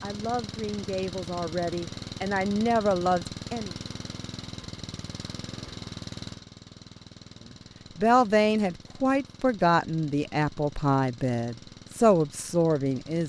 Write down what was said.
I love Green Gables already, and I never loved any. Belvane had quite forgotten the apple pie bed. So absorbing is